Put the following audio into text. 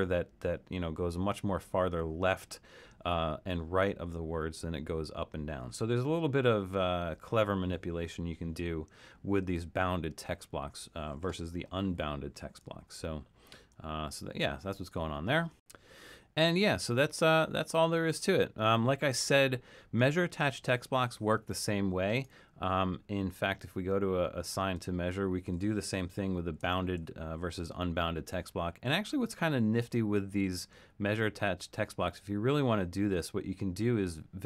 that you know, goes much more farther left and right of the words than it goes up and down. So there's a little bit of clever manipulation you can do with these bounded text blocks versus the unbounded text blocks. So, yeah, that's what's going on there. And yeah, so that's all there is to it. Like I said, measure attached text blocks work the same way. In fact, if we go to assign to measure, we can do the same thing with the bounded versus unbounded text block. And actually what's kind of nifty with these measure attached text blocks, if you really want to do this, what you can do is